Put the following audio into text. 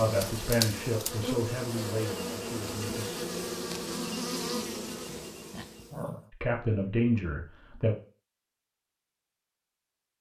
That the Spanish ships were so heavily laden. Captain of Danger, that